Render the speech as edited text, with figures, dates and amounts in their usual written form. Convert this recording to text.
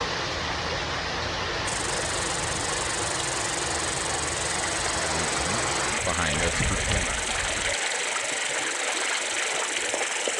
Behind us.